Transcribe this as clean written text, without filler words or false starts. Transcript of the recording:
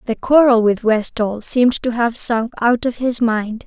The quarrel with Westall seemed to have sunk out of his mind.